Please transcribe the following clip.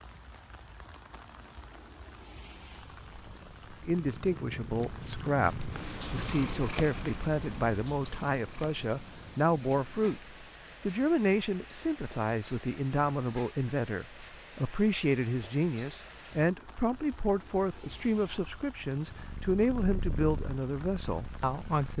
Indistinguishable scrap, the seed so carefully planted by the Most High of Prussia, now bore fruit. The German nation sympathized with the indomitable inventor, appreciated his genius, and promptly poured forth a stream of subscriptions to enable him to build another vessel. Now, once